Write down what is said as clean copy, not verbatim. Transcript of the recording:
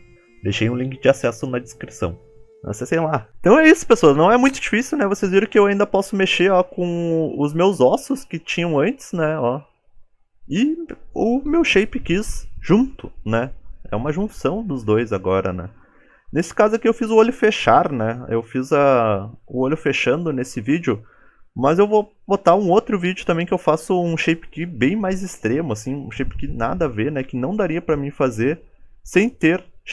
Deixei um link de acesso na descrição. Acessem lá. Então é isso, pessoal. Não é muito difícil, né? Vocês viram que eu ainda posso mexer, ó, com os meus ossos que tinham antes, né? Ó. E o meu Shape Keys junto, né? É uma junção dos dois agora, né? Nesse caso aqui eu fiz o olho fechar, né? Eu fiz o olho fechando nesse vídeo. Mas eu vou botar um outro vídeo também que eu faço um Shape Key bem mais extremo, assim. Um Shape Key nada a ver, né? Que não daria pra mim fazer sem ter